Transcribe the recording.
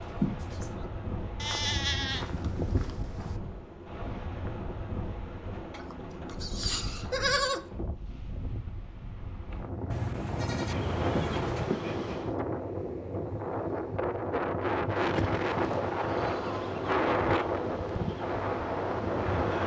(no speech)